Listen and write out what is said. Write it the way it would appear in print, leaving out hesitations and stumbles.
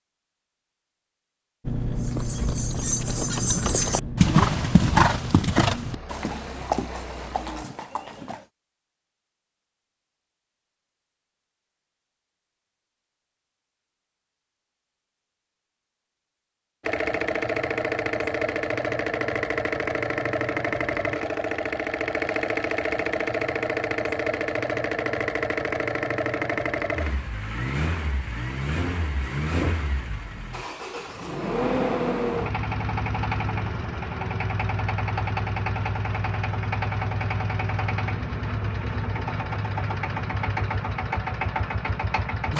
(no speech)